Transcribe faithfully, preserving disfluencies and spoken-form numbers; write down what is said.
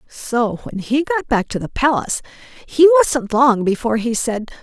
So when he got back to the palace, he wasn't long before he said,